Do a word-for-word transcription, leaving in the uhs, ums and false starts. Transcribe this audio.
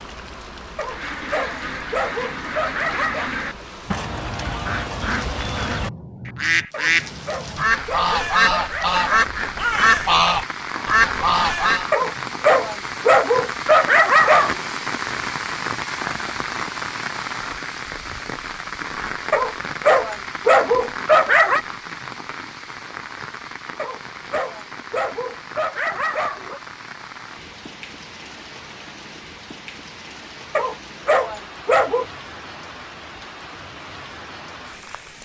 (no speech)